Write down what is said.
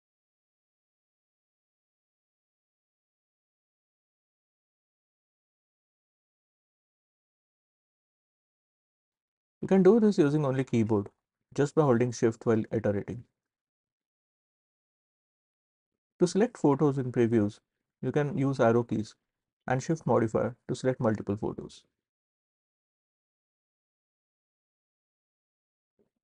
You can do this using only keyboard, just by holding Shift while iterating. To select photos in previews, you can use arrow keys and Shift modifier to select multiple photos.